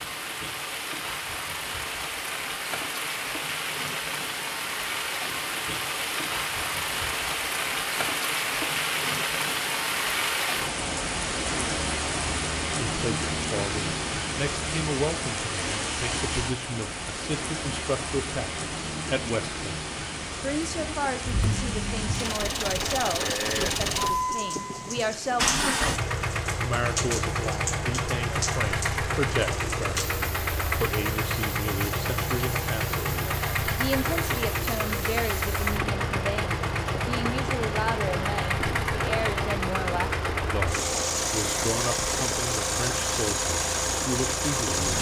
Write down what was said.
Next came a welcome to me and takes the position of Assistant Instructor of Tactics at West Point. For insofar as we can see the thing similar to ourselves, the effects of its pain, we ourselves America was a black D-tank trained for jet travel. For aid received nearly a century of cancer. The intensity of tone varies with the medium conveying. Being usually louder at night, the air is then more elastic. Thus, he has drawn up a company of French soldiers who look eagerly